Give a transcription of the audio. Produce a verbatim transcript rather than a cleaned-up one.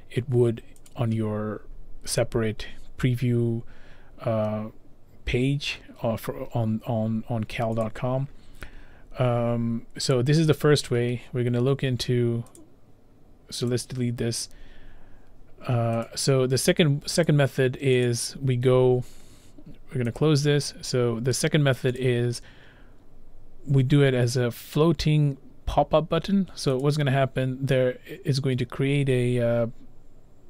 it would on your separate preview uh, page or for on on on cal dot com. Um, so this is the first way. We're going to look into, so let's delete this. Uh, so the second second method is we go, we're going to close this. So the second method is we do it as a floating pop-up button. So what's going to happen there is going to create a uh,